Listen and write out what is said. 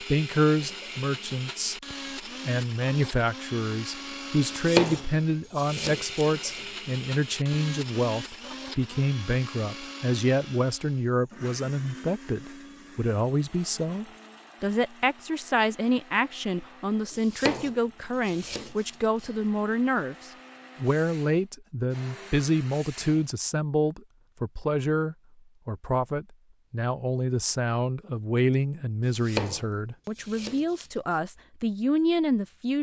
bankers, merchants, and manufacturers, whose trade depended on exports and interchange of wealth, became bankrupt. As yet, Western Europe was uninfected. Would it always be so? Does it exercise any action on the centrifugal currents which go to the motor nerves? Where late the busy multitudes assembled for pleasure or profit, now only the sound of wailing and misery is heard, which reveals to us the union and the fusion